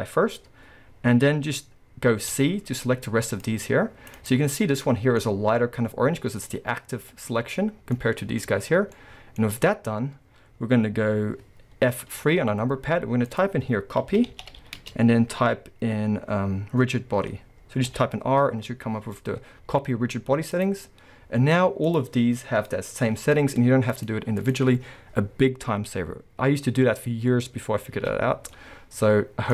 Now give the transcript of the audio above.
first, and then just go C to select the rest of these here. So you can see this one here is a lighter kind of orange because it's the active selection compared to these guys here. And with that done, we're going to go F3 on our number pad. We're going to type in here copy and then type in rigid body. So just type in R and it should come up with the copy rigid body settings. And now all of these have that same settings and you don't have to do it individually. A big time saver. I used to do that for years before I figured that out. So I hope